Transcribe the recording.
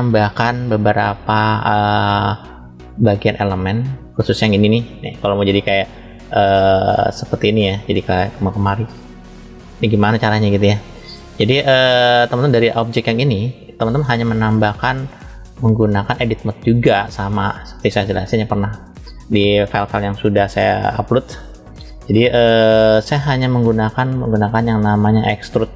menambahkan beberapa bagian elemen, khusus yang ini nih. Kalau mau jadi kayak seperti ini ya, jadi kayak kemari. Ini gimana caranya gitu ya? Jadi teman-teman dari objek yang ini, teman-teman hanya menambahkan menggunakan edit mode juga, sama seperti saya jelasin yang pernah di file-file yang sudah saya upload. Jadi saya hanya menggunakan yang namanya extrude